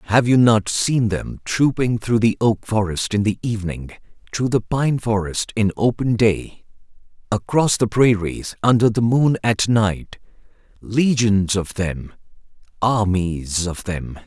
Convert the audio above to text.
Have you not seen them trooping through the oak forest in the evening, through the pine forest in open day, across the prairies under the moon at night? Legions of them, armies of them.